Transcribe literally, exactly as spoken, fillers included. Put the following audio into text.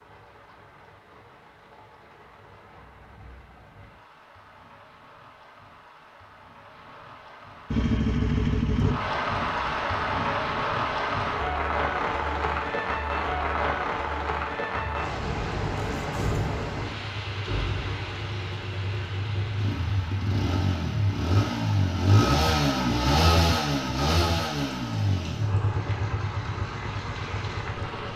(no speech)